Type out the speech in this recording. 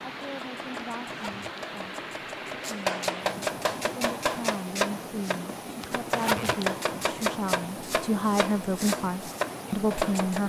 After her husband's blasphemy, in the town named Queen, she crept out of the gate, Shushan, to hide her broken heart, and pain in her